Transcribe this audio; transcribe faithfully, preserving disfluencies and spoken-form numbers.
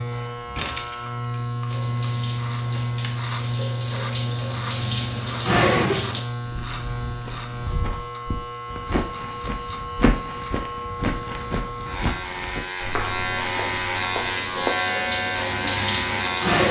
(no speech)